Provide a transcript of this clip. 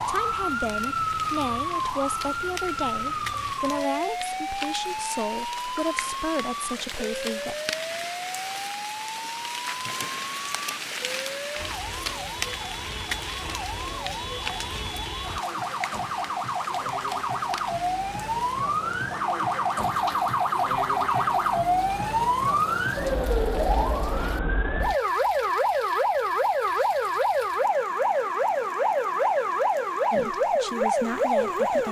Time had been, nay, it was but the other day, when Aladdin's impatient soul would have spurred at such a pace as this. She was not yet at the end.